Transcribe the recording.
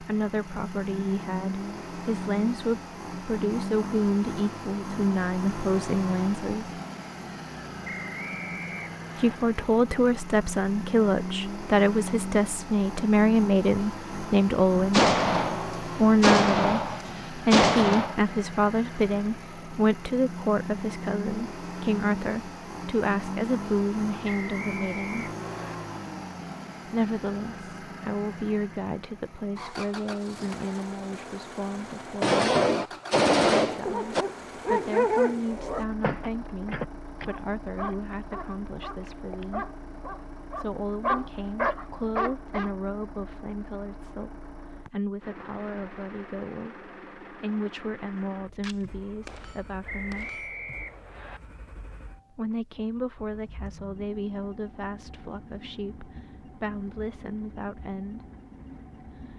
another property he had. His lance would produce a wound equal to 9 opposing lances. She foretold to her stepson, Kilhuch, that it was his destiny to marry a maiden named Olwen, born Nergal, and he, at his father's bidding, went to the court of his cousin, King Arthur, to ask as a boon the hand of the maiden. Nevertheless, I will be your guide to the place where there is an animal which was formed before you. But therefore needst thou not thank me, but Arthur, who hath accomplished this for thee. So Olwen came, clothed in a robe of flame-colored silk, and with a collar of ruddy gold, in which were emeralds and rubies about her neck. When they came before the castle, they beheld a vast flock of sheep, boundless and without end.